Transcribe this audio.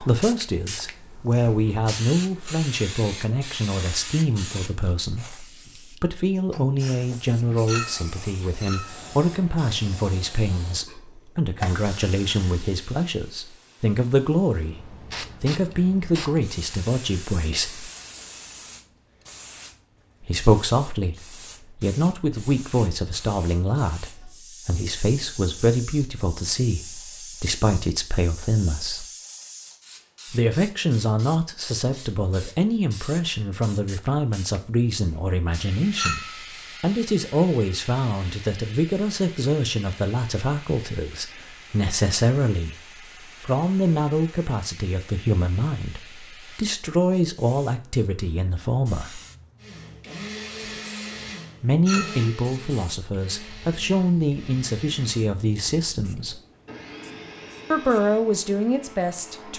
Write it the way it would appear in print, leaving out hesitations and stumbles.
The first is where we have no friendship or connection or esteem for the person, but feel only a general sympathy with him, or a compassion for his pains, and a congratulation with his pleasures. Think of the glory. Think of being the greatest of Ojibways. He spoke softly, yet not with the weak voice of a starveling lad, and his face was very beautiful to see, despite its pale thinness. The affections are not susceptible of any impression from the refinements of reason or imagination, and it is always found that a vigorous exertion of the latter faculties necessarily, from the narrow capacity of the human mind, destroys all activity in the former. Many able philosophers have shown the insufficiency of these systems. Peterborough was doing its best